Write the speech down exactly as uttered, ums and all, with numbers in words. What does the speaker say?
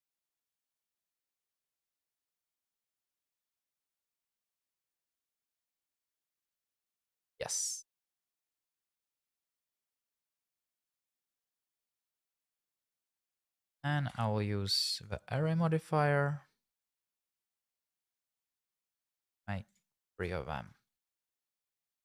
Yes. And I will use the array modifier. Make three of them.